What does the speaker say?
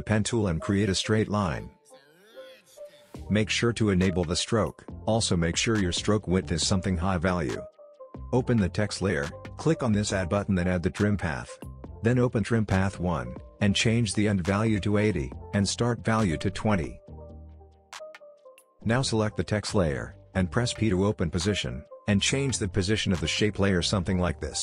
pen tool and create a straight line. Make sure to enable the stroke. Also make sure your stroke width is something high value. Open the text layer, click on this add button, then add the trim path. Then open trim path 1, and change the end value to 80, and start value to 20. Now select the text layer, and press P to open position, and change the position of the shape layer something like this.